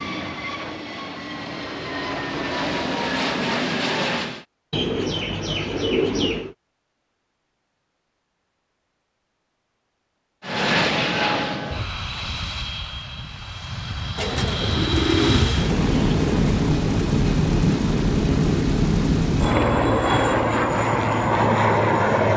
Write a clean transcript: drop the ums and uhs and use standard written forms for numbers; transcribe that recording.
(no speech)